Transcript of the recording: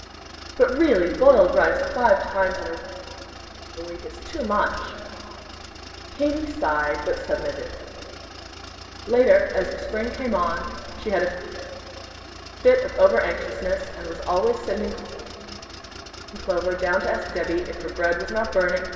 But really, boiled rice 5 times in a week is too much. Katie sighed but submitted. Later, as the spring came on, she had a fit of over-anxiousness and was always sending Clover down to ask Debbie if her bread was not burning